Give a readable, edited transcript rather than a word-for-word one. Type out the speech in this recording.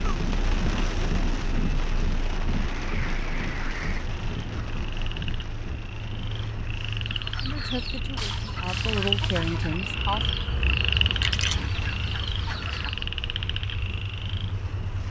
Let's get you off the little Carringtons. Off.